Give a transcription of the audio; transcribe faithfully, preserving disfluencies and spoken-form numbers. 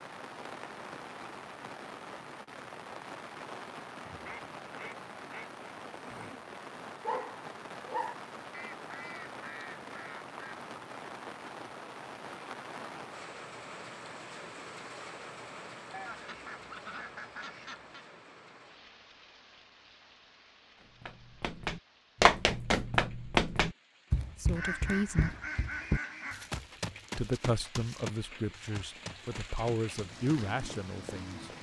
Sort of treason. To the custom of the scriptures, for the powers of irrational things